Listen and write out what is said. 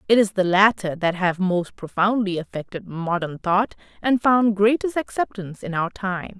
It is the latter that have most profoundly affected modern thought and found greatest acceptance in our time.